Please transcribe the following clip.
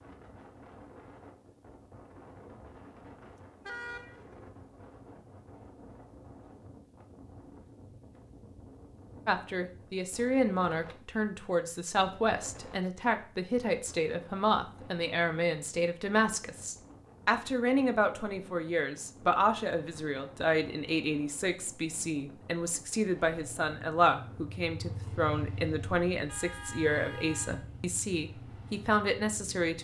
After, the Assyrian monarch turned towards the southwest and attacked the Hittite state of Hamath and the Aramean state of Damascus. After reigning about 24 years, Baasha of Israel died in 886 BC and was succeeded by his son Elah, who came to the throne in the 26th year of Asa BC. He found it necessary to